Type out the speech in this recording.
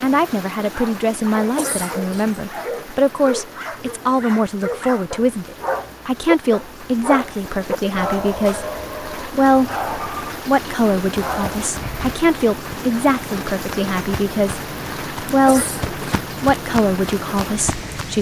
And I've never had a pretty dress in my life that I can remember. But of course, it's all the more to look forward to, isn't it? I can't feel exactly perfectly happy because, well, what color would you call this? I can't feel exactly perfectly happy because, well, what color would you call this?